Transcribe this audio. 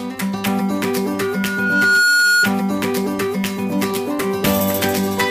(no speech)